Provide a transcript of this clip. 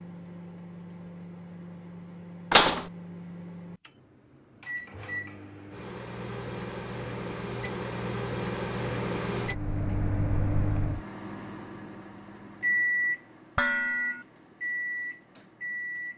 (no speech)